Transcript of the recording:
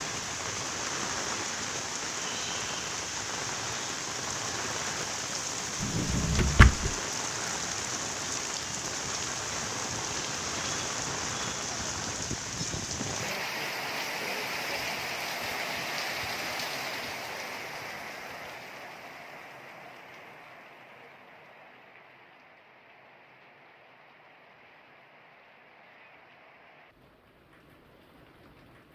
(no speech)